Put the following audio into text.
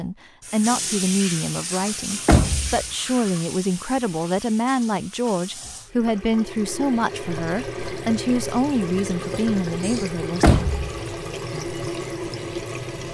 and not through the medium of writing. But surely it was incredible that a man like George, who had been through so much for her, and whose only reason for being in the neighborhood was